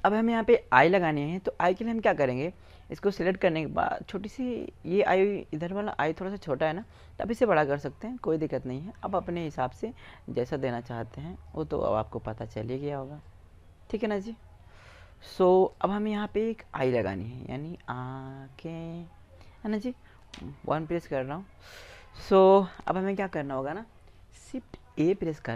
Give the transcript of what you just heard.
अब हमें यहाँ पे आई लगाने हैं, तो आई के लिए हम क्या करेंगे, इसको सिलेक्ट करने के बाद छोटी सी ये आई, इधर वाला आई थोड़ा सा छोटा है ना, तो आप इसे बड़ा कर सकते हैं, कोई दिक्कत नहीं है। अब अपने हिसाब से जैसा देना चाहते हैं वो तो अब आपको पता चल ही गया होगा, ठीक है ना जी। सो अब हमें यहाँ पे एक आई लगानी है, यानी आँखें, है ना जी। 1 प्रेस कर रहा हूँ। सो अब हमें क्या करना होगा ना, शिफ्ट ए प्रेस कर